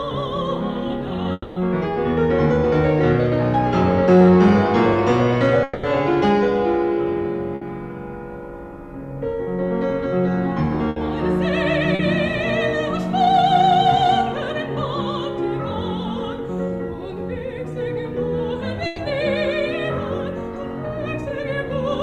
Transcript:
(no speech)